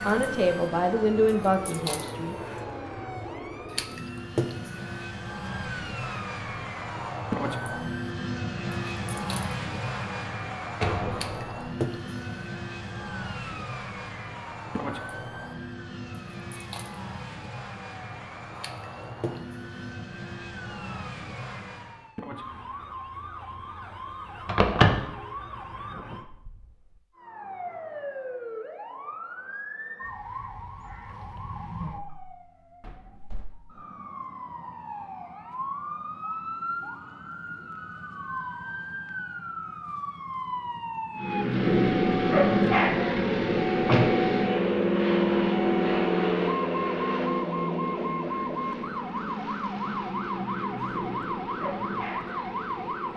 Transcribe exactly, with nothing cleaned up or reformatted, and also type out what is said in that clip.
on a table by the window in Buckingham Street.